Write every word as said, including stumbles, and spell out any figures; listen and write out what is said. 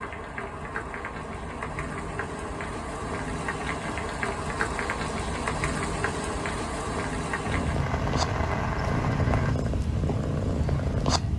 (no speech)